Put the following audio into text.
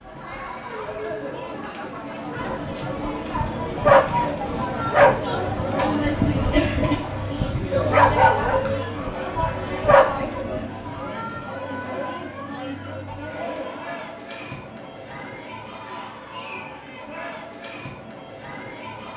(no speech)